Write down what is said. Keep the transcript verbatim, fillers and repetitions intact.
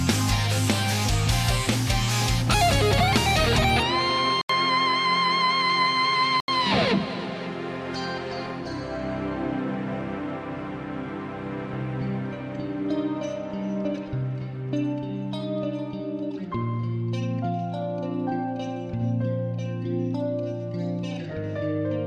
(no speech)